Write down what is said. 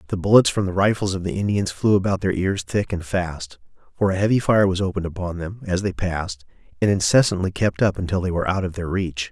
The bullets from the rifles of the Indians flew about their ears thick and fast, for a heavy fire was opened upon them as they passed, and incessantly kept up until they were out of their reach.